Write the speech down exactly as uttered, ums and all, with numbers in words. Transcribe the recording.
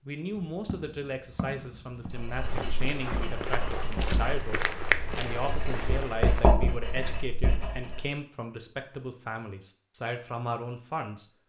We knew most of the drill exercises from the gymnastic training we had practiced since childhood, and the officers realized that we were educated and came from respectable families. Aside from our own funds,